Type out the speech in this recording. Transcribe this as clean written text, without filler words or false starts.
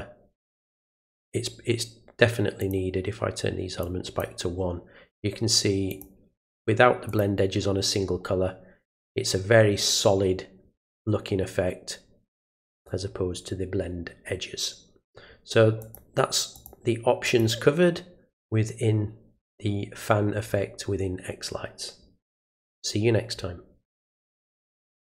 it's definitely needed. If I turn these elements back to 1, you can see without the blend edges on a single color, it's a very solid looking effect as opposed to the blend edges. So that's the options covered within the fan effect within X-Lights. See you next time.